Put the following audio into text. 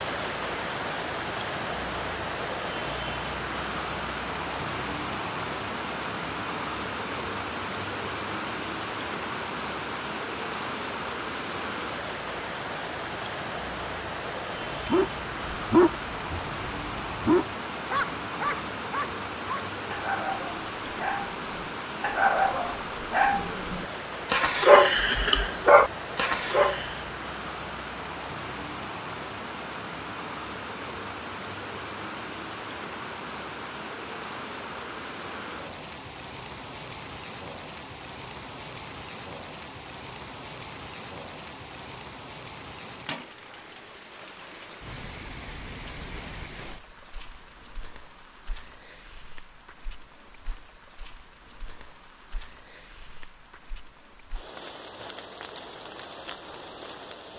(no speech)